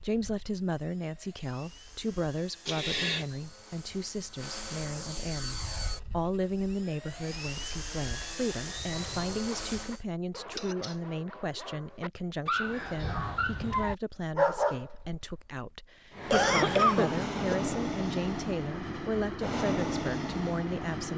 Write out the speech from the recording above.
James left his mother, Nancy Kell, 2 brothers, Robert and Henry, and 2 sisters, Mary and Annie, all living in the neighborhood whence he fled freedom, and finding his 2 companions true on the main question, in conjunction with them he contrived a plan of escape, and took out. His father and mother, Harrison and Jane Taylor, were left at Fredericksburg to mourn the absence